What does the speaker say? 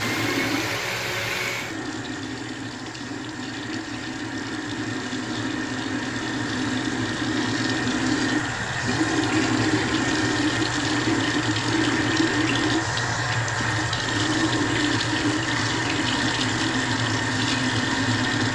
(no speech)